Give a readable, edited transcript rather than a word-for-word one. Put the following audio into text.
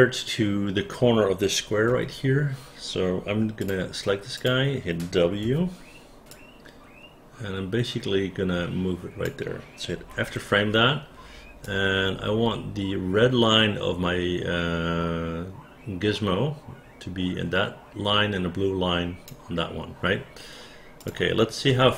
to the corner of this square right here. So I'm gonna select this guy, hit W, and I'm basically gonna move it right there. So hit F to frame that, and I want the red line of my gizmo to be in that line and a blue line on that one, right? Okay, let's see how